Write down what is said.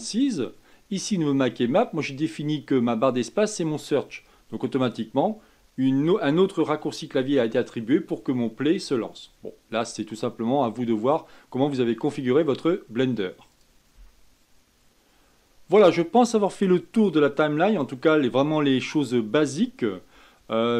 Ici, le Mackie Map, moi j'ai défini que ma barre d'espace, c'est mon search. Donc automatiquement, un autre raccourci clavier a été attribué pour que mon play se lance. Bon, là c'est tout simplement à vous de voir comment vous avez configuré votre Blender. Voilà, je pense avoir fait le tour de la timeline, en tout cas vraiment les choses basiques.